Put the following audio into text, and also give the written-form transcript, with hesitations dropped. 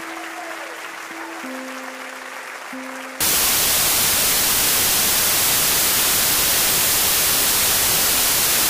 (no speech)